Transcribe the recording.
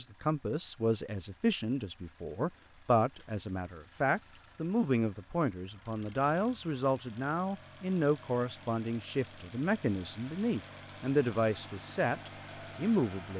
the compass was as efficient as before, but, as a matter of fact, the moving of the pointers upon the dials resulted now in no corresponding shift of the mechanism beneath, and the device was set, immovably,